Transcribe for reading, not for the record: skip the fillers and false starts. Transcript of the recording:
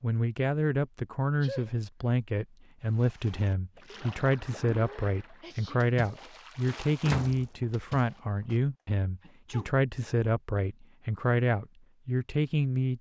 When we gathered up the corners of his blanket and lifted him, he tried to sit upright and cried out, "You're taking me to the front, aren't you?" He tried to sit upright and cried out, "You're taking me